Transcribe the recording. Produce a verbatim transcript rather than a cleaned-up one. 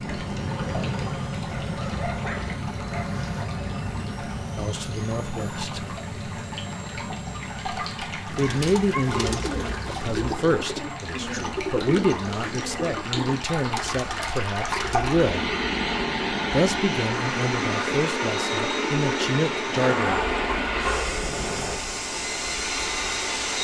Falls to the northwest. We'd made the Indian a present first, it is true, but we did not expect any return except perhaps goodwill. Thus began and ended our first lesson in the Chinook jargon.